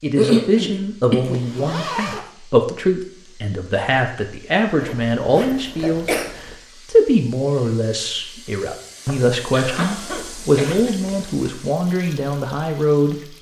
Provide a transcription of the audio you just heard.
It is a vision of only one half of the truth, and of the half that the average man always feels to be more or less irrelevant. He thus questioned was an old man who was wandering down the high road